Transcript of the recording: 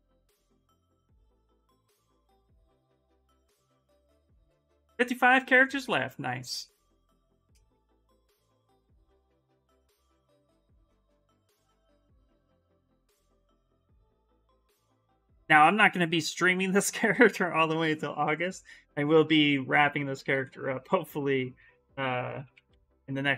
$55 characters left. Nice. Now, I'm not going to be streaming this character all the way until August. I will be wrapping this character up, hopefully, in the next